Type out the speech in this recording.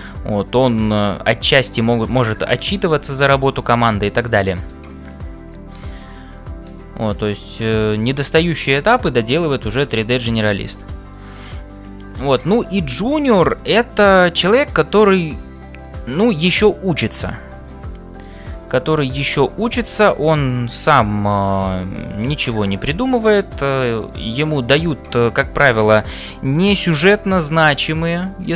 Вот, он отчасти может отчитываться за работу команды и так далее. Вот, то есть недостающие этапы доделывает уже 3D-генералист. Вот, ну и джуниор — это человек, который, ну, еще учится. Он сам ничего не придумывает, ему дают, как правило, не сюжетно значимые,